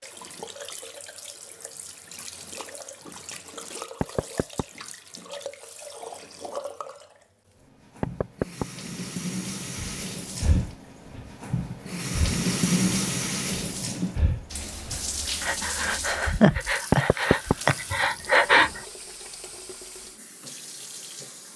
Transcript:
(no speech)